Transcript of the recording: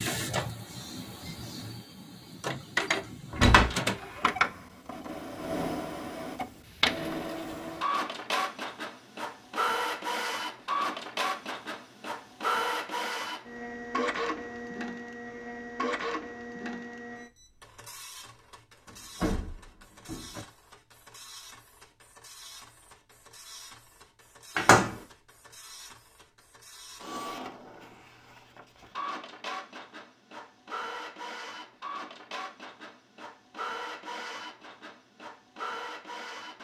(no speech)